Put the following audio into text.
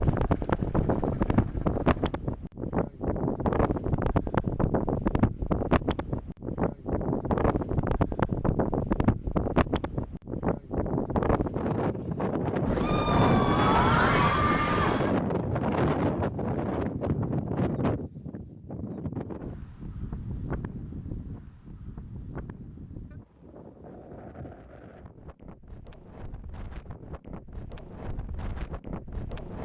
(no speech)